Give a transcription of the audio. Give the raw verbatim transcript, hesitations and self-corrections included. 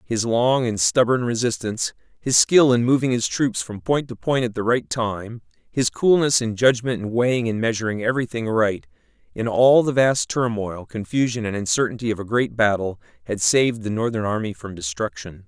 his long and stubborn resistance, his skill in moving his troops from point to point at the right time, his coolness in judgment and weighing and measuring everything right, in all the vast turmoil, confusion, and uncertainty of a great battle, had saved the Northern army from destruction.